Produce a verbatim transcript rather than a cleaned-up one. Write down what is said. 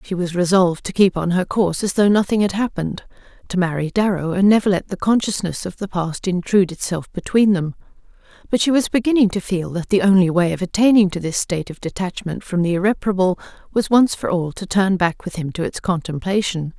She was resolved to keep on her course as though nothing had happened, to marry Darrow and never let the consciousness of the past intrude itself between them. But she was beginning to feel that the only way of attaining to this state of detachment from the irreparable was once for all to turn back with him to its contemplation.